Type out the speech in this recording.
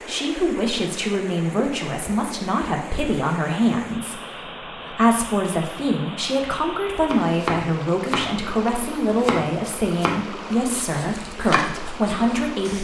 She who wishes to remain virtuous must not have pity on her hands. As for Zéphine, she had conquered Van Leye by her roguish and caressing little way of saying, "Yes, sir," correct 180